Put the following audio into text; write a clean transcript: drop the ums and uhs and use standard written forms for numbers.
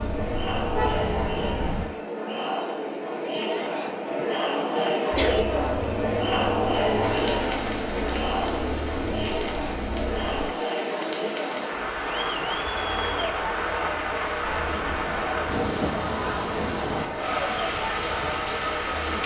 (no speech)